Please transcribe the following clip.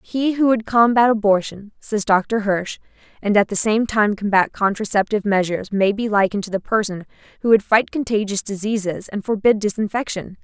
He who would combat abortion, says Dr. Hirsch, and at the same time combat contraceptive measures may be likened to the person who would fight contagious diseases and forbid disinfection.